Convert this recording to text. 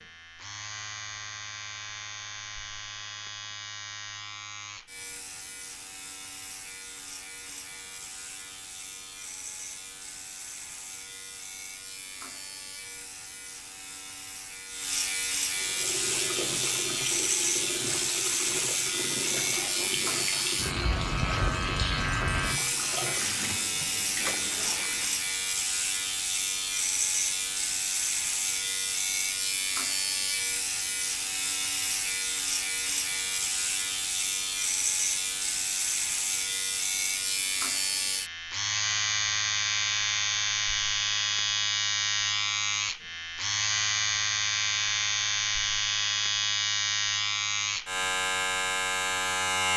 (no speech)